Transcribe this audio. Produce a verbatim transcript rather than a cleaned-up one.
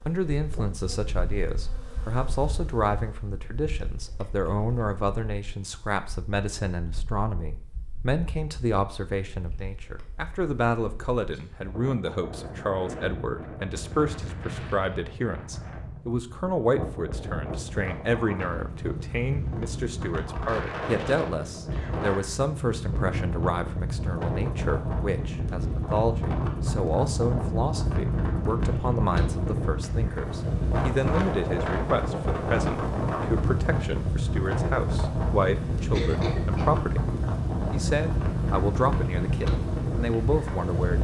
Under the influence of such ideas, perhaps also deriving from the traditions of their own or of other nations' scraps of medicine and astronomy, men came to the observation of nature. After the Battle of Culloden had ruined the hopes of Charles Edward and dispersed his prescribed adherents, it was Colonel Whitefoot's turn to strain every nerve to obtain Mister Stuart's pardon. Yet doubtless, there was some first impression derived from external nature, which, as in mythology, so also in philosophy, worked upon the minds of the first thinkers. He then limited his request for the present to a protection for Stuart's house, wife, children, and property. He said, "I will drop it near the kitten, and they will both wonder where it is."